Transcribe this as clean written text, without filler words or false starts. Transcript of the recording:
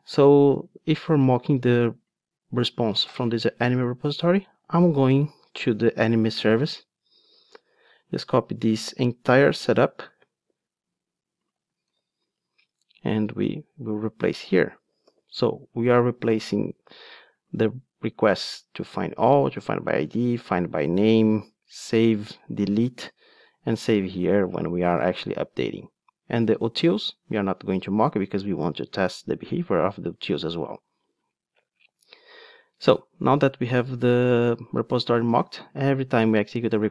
So if we're mocking the response from this enemy repository, I'm going to the enemy service. Just copy this entire setup and we will replace here. So we are replacing the requests to find all, to find by ID, find by name, save, delete, and save here when we are actually updating. And the utils, we are not going to mock because we want to test the behavior of the utils as well. So now that we have the repository mocked, every time we execute a